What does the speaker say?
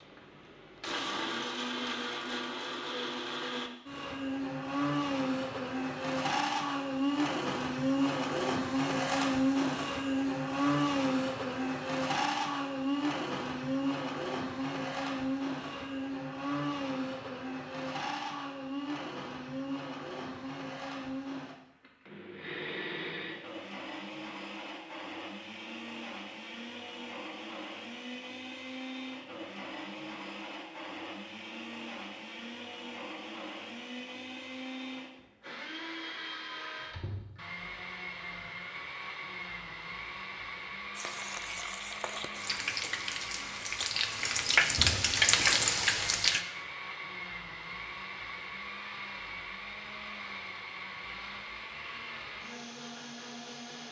(no speech)